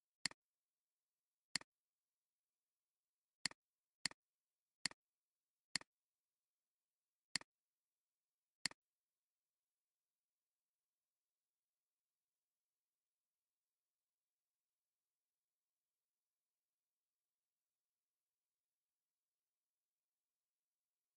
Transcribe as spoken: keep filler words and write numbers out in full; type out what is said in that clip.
(no speech)